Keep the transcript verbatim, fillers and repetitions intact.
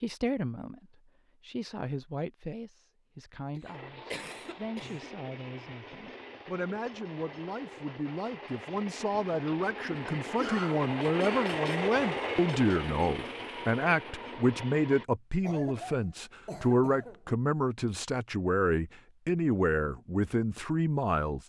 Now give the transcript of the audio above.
She stared a moment. She saw his white face, his kind eyes. Then she saw there was nothing. But imagine what life would be like if one saw that erection confronting one wherever one went. Oh dear, no. An act which made it a penal offense to erect commemorative statuary anywhere within three miles